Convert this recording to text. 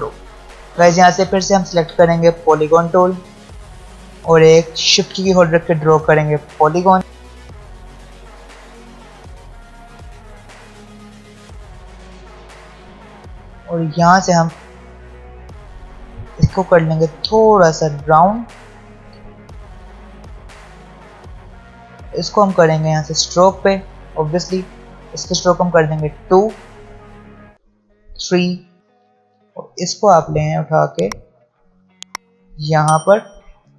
Guys यहाँ से फिर से हम सिलेक्ट करेंगे पॉलीगॉन टूल और एक शिफ्ट की होल्ड रख के ड्रॉ करेंगे पॉलीगॉन। और यहाँ से हम इसको कर लेंगे थोड़ा सा राउंड। इसको हम करेंगे यहाँ से स्ट्रोक पे, ऑब्वियसली इसके स्ट्रोक हम कर देंगे 2, 3 और इसको आप लें उठा के यहाँ पर